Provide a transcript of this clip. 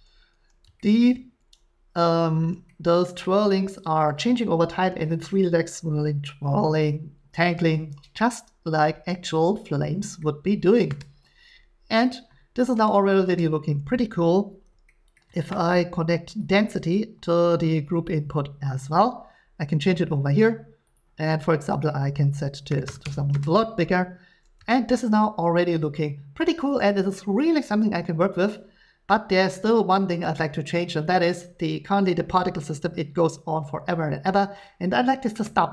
Those twirlings are changing over time, and it's really like swirling, twirling, tangling, just like actual flames would be doing. And this is now already looking pretty cool. If I connect density to the group input as well, I can change it over here. And for example, I can set this to something a lot bigger. And this is now already looking pretty cool, and it is really something I can work with. But there's still one thing I'd like to change, and that is currently the particle system, it goes on forever and ever. And I'd like this to stop